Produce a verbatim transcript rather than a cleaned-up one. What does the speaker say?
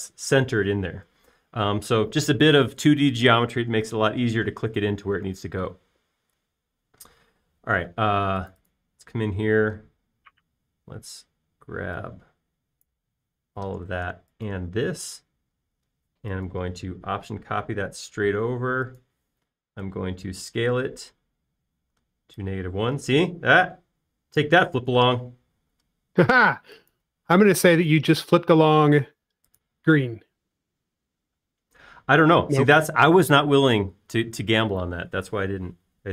centered in there. Um, so just a bit of two D geometry makes it a lot easier to click it into where it needs to go. All right, uh, let's come in here. Let's grab all of that and this, and I'm going to option copy that straight over. I'm going to scale it to negative one. See that? Take that, flip along. I'm going to say that you just flipped along green. I don't know. Nope. See, that's I was not willing to to gamble on that. That's why I didn't.